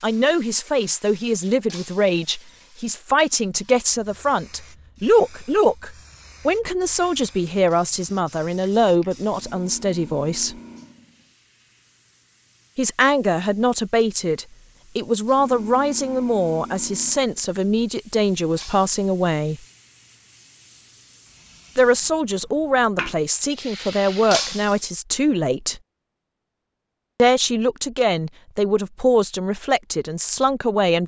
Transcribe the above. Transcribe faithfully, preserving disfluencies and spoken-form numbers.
I know his face, though he is livid with rage. He's fighting to get to the front. Look, look! When can the soldiers be here? Asked his mother in a low but not unsteady voice. His anger had not abated. It was rather rising the more as his sense of immediate danger was passing away. There are soldiers all round the place seeking for their work now it is too late. Ere she looked again, they would have paused and reflected and slunk away and